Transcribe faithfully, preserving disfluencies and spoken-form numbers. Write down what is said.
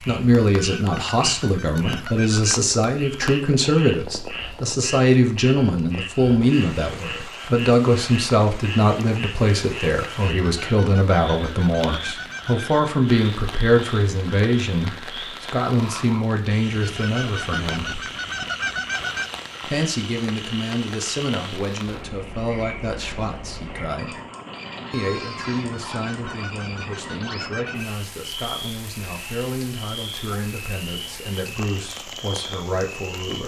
Not merely is it not hostile to government, but it is a society of true conservatives, a society of gentlemen in the full meaning of that word. But Douglas himself did not live to place it there, for he was killed in a battle with the Moors. Though far from being prepared for his invasion, Scotland seemed more dangerous than ever for him. Fancy giving the command of the Seminole regiment to a fellow like that Schwartz, he cried. In eighteen eighty-eight, a treaty was signed with England in which the English recognized that Scotland was now fairly entitled to her independence and that Bruce was her rightful ruler.